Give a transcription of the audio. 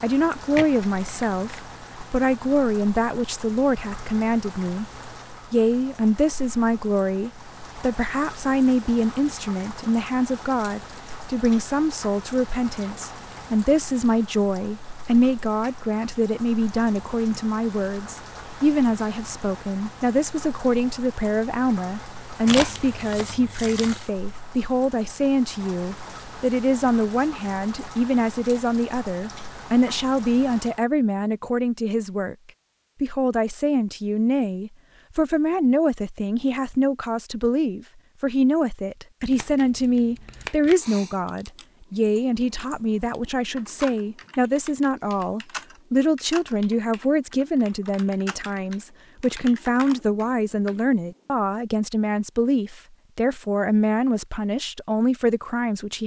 I do not glory of myself, but I glory in that which the Lord hath commanded me. Yea, and this is my glory, that perhaps I may be an instrument in the hands of God, to bring some soul to repentance. And this is my joy, and may God grant that it may be done according to my words, even as I have spoken. Now this was according to the prayer of Alma, and this because he prayed in faith. Behold, I say unto you, that it is on the one hand, even as it is on the other, and it shall be unto every man according to his work. Behold, I say unto you, Nay, for if a man knoweth a thing, he hath no cause to believe, for he knoweth it. But he said unto me, There is no God. Yea, and he taught me that which I should say. Now this is not all. Little children do have words given unto them many times, which confound the wise and the learned. Law against a man's belief. Therefore a man was punished only for the crimes which he